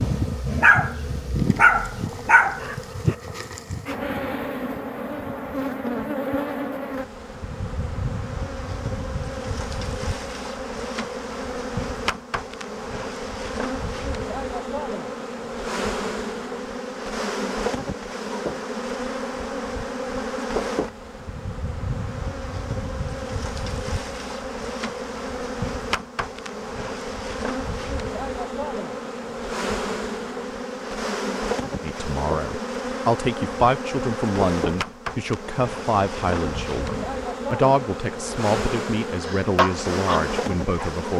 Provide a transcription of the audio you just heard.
I'll take you 5 children from London, who shall cuff 5 Highland children. A dog will take a small bit of meat as readily as a large when both are before